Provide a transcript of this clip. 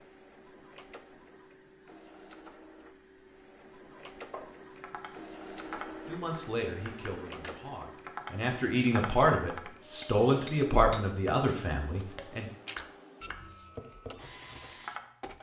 A few months later, he killed another hog, and after eating a part of it, stole into the apartment of the other family and